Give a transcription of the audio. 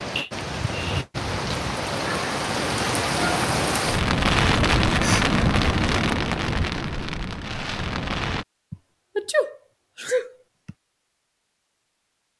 Achou!